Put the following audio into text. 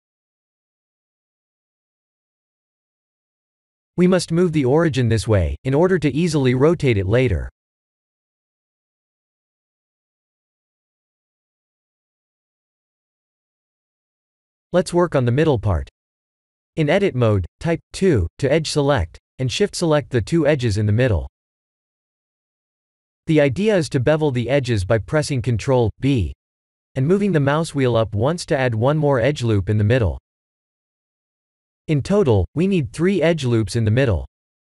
We must move the origin this way, in order to easily rotate it later. Let's work on the middle part. In Edit mode, type 2 to edge select, and Shift select the two edges in the middle. The idea is to bevel the edges by pressing Ctrl+B and moving the mouse wheel up once to add one more edge loop in the middle. In total, we need 3 edge loops in the middle.